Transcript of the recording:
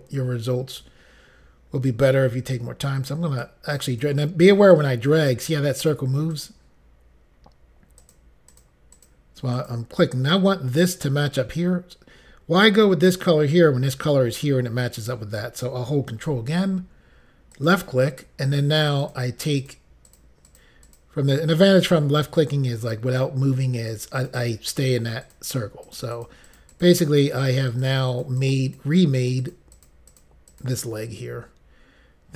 your results will be better if you take more time. So I'm going to actually drag. Now be aware when I drag, see how that circle moves? So I'm clicking. Now I want this to match up here. Why go with this color here when this color is here and it matches up with that? So I'll hold Control again, left click, and then now I take from an advantage from left clicking is like without moving is I stay in that circle. So basically I have now remade this leg here.